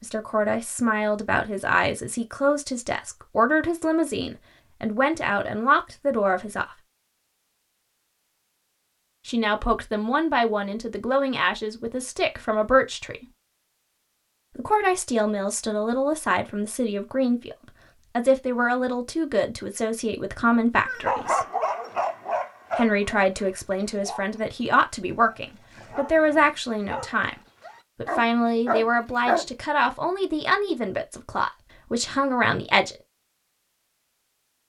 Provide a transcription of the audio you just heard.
Mr. Cordyce smiled about his eyes as he closed his desk, ordered his limousine, and went out and locked the door of his office. She now poked them one by one into the glowing ashes with a stick from a birch tree. The Cordyce steel mills stood a little aside from the city of Greenfield, as if they were a little too good to associate with common factories. Henry tried to explain to his friend that he ought to be working, but there was actually no time. But finally, they were obliged to cut off only the uneven bits of cloth, which hung around the edges.